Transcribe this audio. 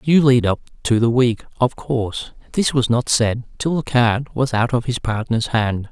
You lead up to the week, of course. This was not said till the cat was out of his partner's hand.